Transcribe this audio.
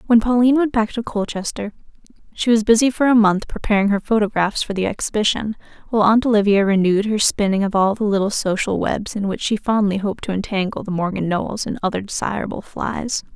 When Pauline went back to Colchester, she was busy for a month preparing her photographs for the exhibition, while Aunt Olivia renewed her spinning of all the little social webs in which she fondly hoped to entangle the Morgan Knowles and other desirable flies.